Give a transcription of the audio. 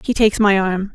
He takes my arm.